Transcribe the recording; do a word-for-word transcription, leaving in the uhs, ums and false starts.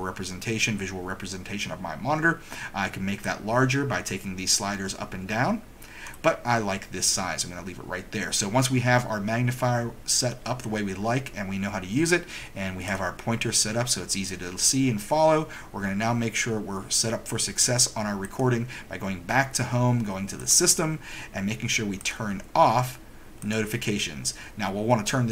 representation, visual representation of my monitor. I can make that larger by taking these sliders up and down, but I like this size. I'm going to leave it right there. So once we have our magnifier set up the way we like and we know how to use it, and we have our pointer set up so it's easy to see and follow, we're going to now make sure we're set up for success on our recording by going back to home, going to the system, and making sure we turn off notifications. Now we'll want to turn